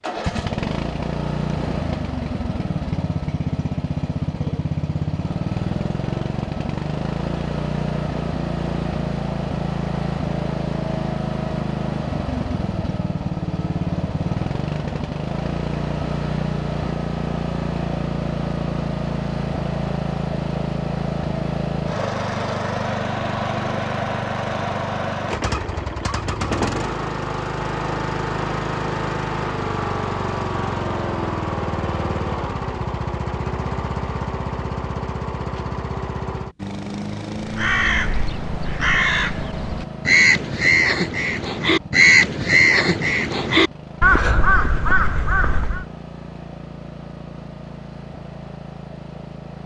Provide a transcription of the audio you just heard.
(no speech)